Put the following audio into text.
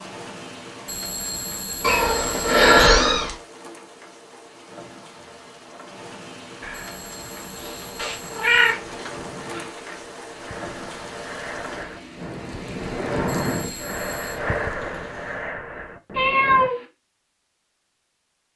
(no speech)